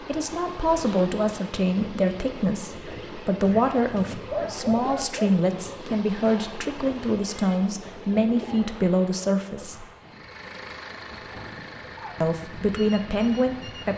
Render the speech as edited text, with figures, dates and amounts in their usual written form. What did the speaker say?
It is not possible to ascertain their thickness, but the water of small streamlets can be heard trickling through the stones many feet below the surface. Between a penguin